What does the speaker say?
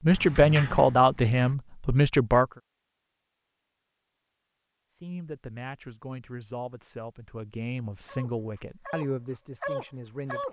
Mr. Benyon called out to him, but Mr. Barker seemed that the match was going to resolve itself into a game of single wicket. The value of this distinction is rendered